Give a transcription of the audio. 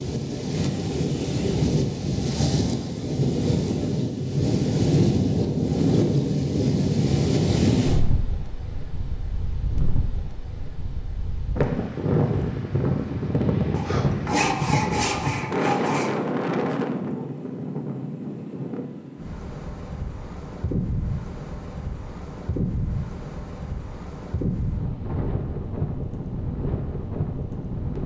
(no speech)